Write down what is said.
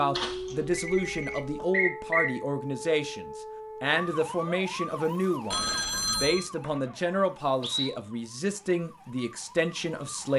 about the dissolution of the old party organizations and the formation of a new one, based upon the general policy of resisting the extension of slavery.